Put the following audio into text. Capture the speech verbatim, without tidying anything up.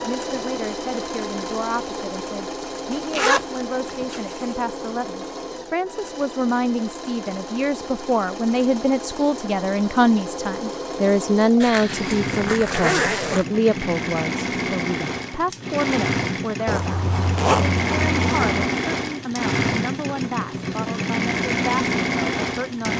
Mister Waiter's head appeared in the door opposite and said, "Meet me at Westland Road Station at ten past eleven. Francis was reminding Stephen of years before when they had been at school together in Conmy's time. There is none now to be for Leopold what Leopold was for Rita. Past four minutes were thereabouts. They were in the car with a certain amount of number one Bass bottled by Mister Bassington of Burton Arms.